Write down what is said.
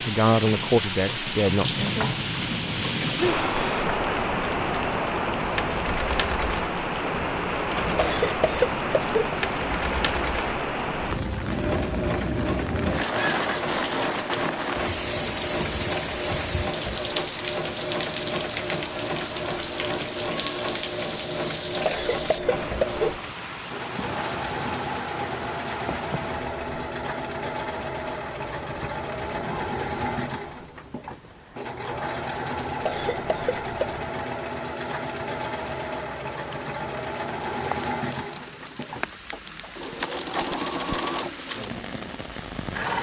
The guard on the quarterdeck, dared not enter.